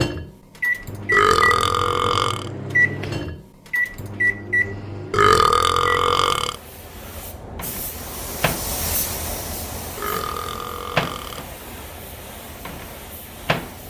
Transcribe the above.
(no speech)